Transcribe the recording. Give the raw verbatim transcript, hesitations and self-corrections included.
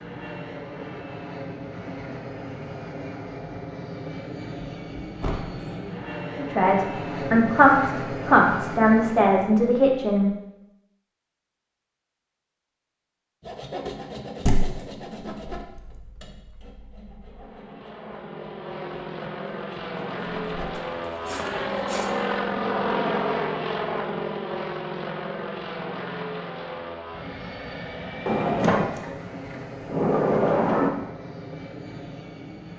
She tread and puffed, puffed down the stairs into the kitchen.